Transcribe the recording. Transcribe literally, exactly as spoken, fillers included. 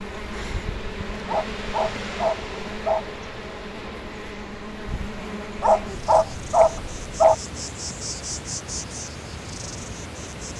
(no speech)